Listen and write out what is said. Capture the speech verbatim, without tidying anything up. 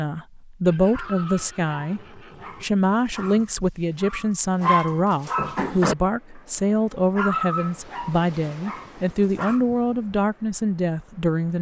the boat of the sky, Shamash links with the Egyptian sun god Ra, whose bark sailed over the heavens by day and through the underworld of darkness and death during the